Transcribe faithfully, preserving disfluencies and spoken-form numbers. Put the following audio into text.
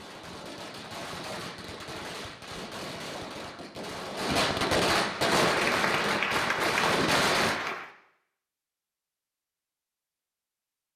(no speech)